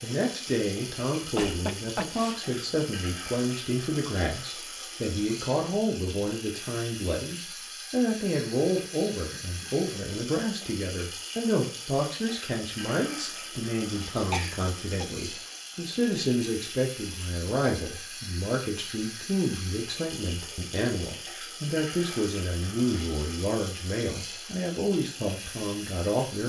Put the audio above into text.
The next day Tom told me that the fox had suddenly plunged into the grass, that he had caught hold of one of its hind legs, and that they had rolled over and over in the grass together. "And don't foxes catch mice?" demanded Tom confidently. The citizens expected my arrival, and Market Street teemed with excitement and animal, and that this was an unusually large male. I have always thought Tom got off very